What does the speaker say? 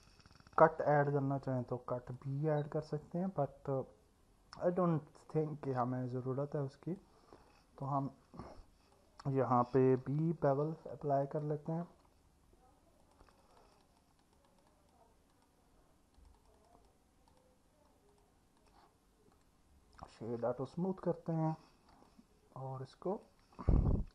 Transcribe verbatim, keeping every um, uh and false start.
Cut add करना चाहें तो कट भी ऐड कर सकते हैं, बट आई डोंट थिंक कि हमें ज़रूरत है उसकी। तो हम यहाँ पे भी बेवल अप्लाई कर लेते हैं। शेड ऑटो स्मूथ करते हैं और इसको